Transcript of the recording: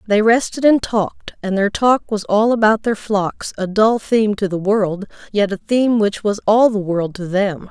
They rested and talked, and their talk was all about their flocks, a dull theme to the world, yet a theme which was all the world to them.